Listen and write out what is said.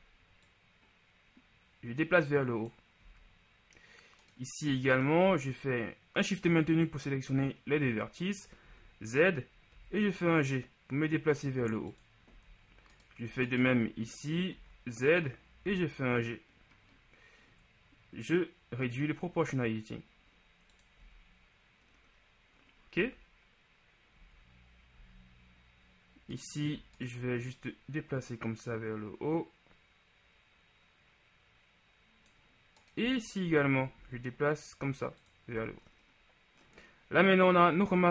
Je déplace vers le haut. Ici également, je fais un Shift maintenu pour sélectionner les deux vertices, Z, et je fais un G pour me déplacer vers le haut. Je fais de même ici, Z, et je fais un G. Je réduis le proportional editing. Ok. Ici, je vais juste déplacer comme ça vers le haut. Et ici également, je déplace comme ça vers le haut. Là maintenant, on a nos remarques.